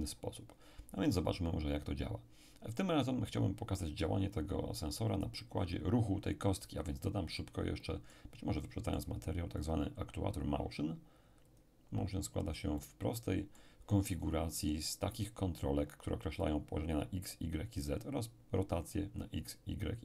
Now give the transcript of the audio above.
sposób. A więc zobaczmy może, jak to działa. W tym razem chciałbym pokazać działanie tego sensora na przykładzie ruchu tej kostki, a więc dodam szybko jeszcze, być może wyprzedzając materiał, tak zwany aktuator motion. Motion składa się w prostej konfiguracji z takich kontrolek, które określają położenia na X, Y i Z oraz rotację na X, Y